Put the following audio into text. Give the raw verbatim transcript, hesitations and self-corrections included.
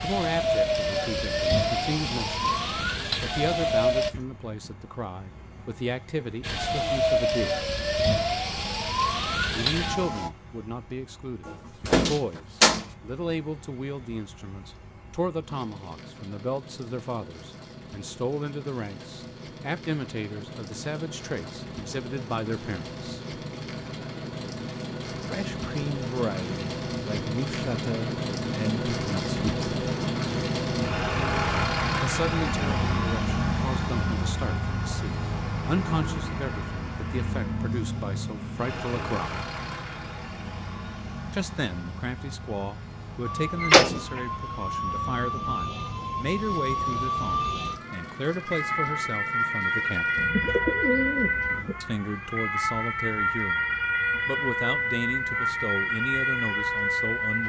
The more abject of the two victims continued motionless, but the other bounded from the place at the cry with the activity and swiftness of a deer. Even the children would not be excluded. Boys, little able to wield the instruments, tore the tomahawks from the belts of their fathers and stole into the ranks, apt imitators of the savage traits exhibited by their parents. Fresh cream variety like Neufchâtel and Picard Suisse. A sudden and terrible eruption caused Duncan to start from his seat, unconscious of everything but the effect produced by so frightful a cry. Just then, the crafty squaw, who had taken the necessary precaution to fire the pile, made her way through the throng and cleared a place for herself in front of the captain. Fingered toward the solitary Huron, but without deigning to bestow any other notice on so unworthy